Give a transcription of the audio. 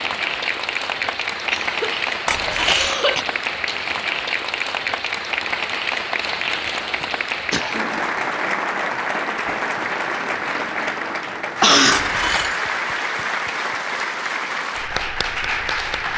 (no speech)